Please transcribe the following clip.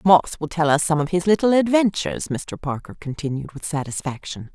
Moss will tell us some of his little adventures, Mr. Parker continued with satisfaction.